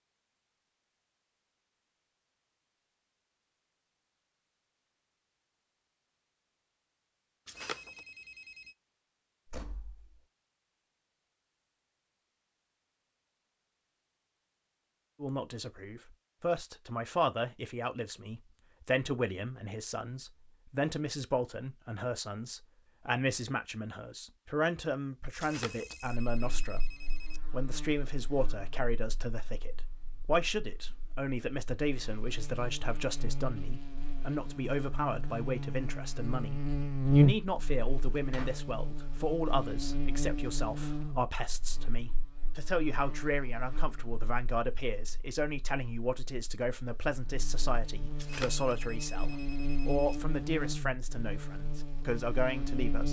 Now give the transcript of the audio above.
Will not disapprove. First to my father, if he outlives me, then to William and his sons, then to Mrs. Bolton and her sons, and Mrs. Matcham and hers. Parentum protransivit anima nostra, when the stream of his water carried us to the thicket. Why should it? Only that Mr. Davison wishes that I should have justice done me, and not to be overpowered by weight of interest and money. You need not fear all the women in this world, for all others, except yourself, are pests to me. To tell you how dreary and uncomfortable the Vanguard appears is only telling you what it is to go from the pleasantest society to a solitary cell, or from the dearest friends to no friends, because are going to leave us.